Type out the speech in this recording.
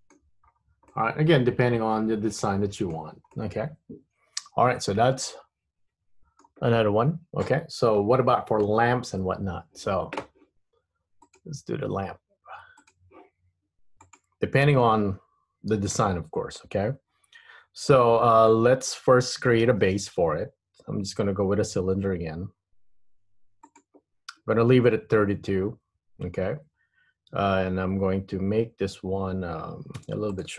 All right, again, depending on the design that you want, okay? All right, so that's another one, okay? So what about for lamps and whatnot? So let's do the lamp. Depending on the design, of course, okay? So let's first create a base for it. I'm just gonna go with a cylinder again. I'm gonna leave it at 32, okay? And I'm going to make this one a little bit shorter.